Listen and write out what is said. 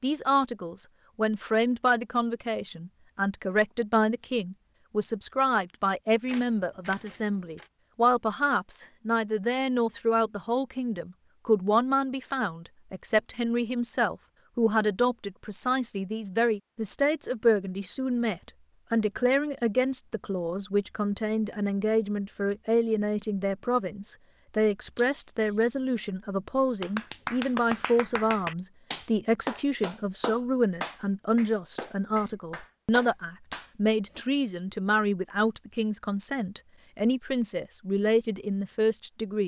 These articles, when framed by the Convocation and corrected by the King, were subscribed by every member of that assembly, while perhaps neither there nor throughout the whole kingdom could one man be found, except Henry himself, who had adopted precisely these very. The States of Burgundy soon met, and declaring against the clause which contained an engagement for alienating their province, they expressed their resolution of opposing, even by force of arms, the execution of so ruinous and unjust an article. Another act made treason to marry without the king's consent any princess related in the first degree.